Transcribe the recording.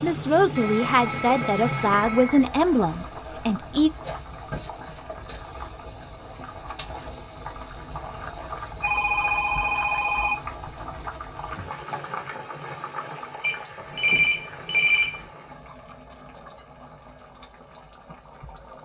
Miss Rosalie had said that a flag was an emblem, and each